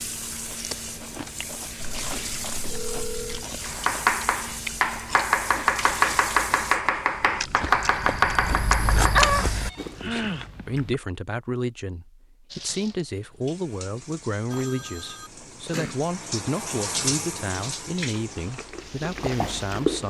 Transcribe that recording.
Indifferent about religion. It seemed as if all the world were growing religious, so that one would not walk through the town in an evening without hearing psalms sung